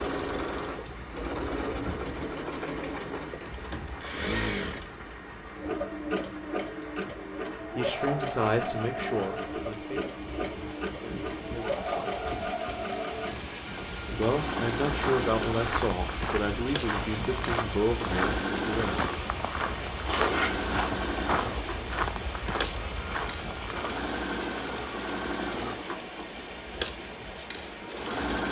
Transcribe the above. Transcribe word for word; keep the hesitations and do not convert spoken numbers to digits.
He strained his eyes to make sure her face didn't place himself. Well, I'm not sure about what I saw, but I believe it would be a good thing to go over there and look around.